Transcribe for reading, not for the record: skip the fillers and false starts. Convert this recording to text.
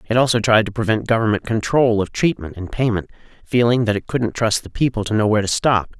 It also tried to prevent government control of treatment and payment, feeling that it couldn't trust the people to know where to stop.